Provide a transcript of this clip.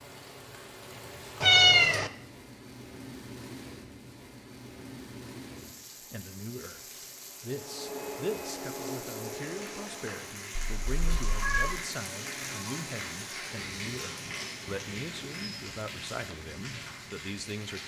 And a new earth. This, coupled with our material prosperity, will bring into our beloved side a new heaven and a new earth. Let me assume, without reciting them, that these things are